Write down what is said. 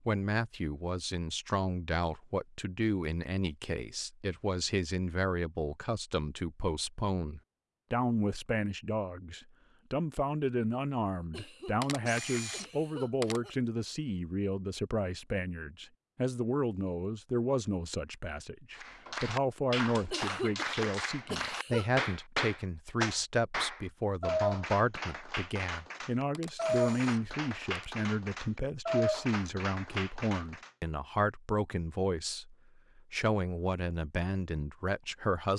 When Matthew was in strong doubt what to do in any case, it was his invariable custom to postpone. Down with Spanish dogs. Dumbfounded and unarmed, down the hatches, over the bulwarks into the sea reeled the surprised Spaniards. As the world knows, there was no such passage. But how far north did Drake sail seeking it? They hadn't taken 3 steps before the bombardment began. In August, the remaining 3 ships entered the tempestuous seas around Cape Horn. In a heartbroken voice, showing what an abandoned wretch her husband